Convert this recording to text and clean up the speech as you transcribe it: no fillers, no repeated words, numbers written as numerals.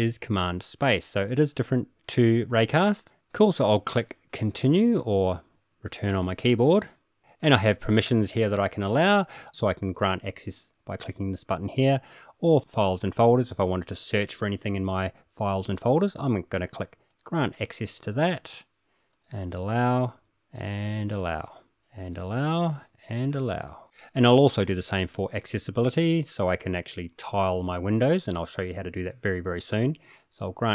is Command Space. So it is different to Raycast. Cool, so I'll click Continue or Return on my keyboard. And I have permissions here that I can allow. So I can grant access by clicking this button here, or Files and Folders. If I wanted to search for anything in my files and folders, I'm going to click Grant Access to that, and allow, and allow, and allow, and allow. And I'll also do the same for accessibility, so I can actually tile my windows, and I'll show you how to do that very, very soon. So I'll grant